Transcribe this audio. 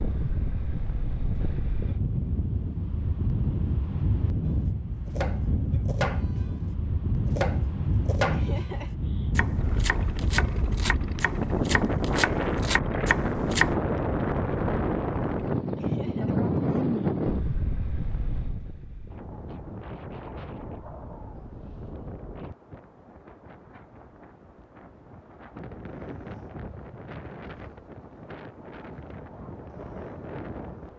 (no speech)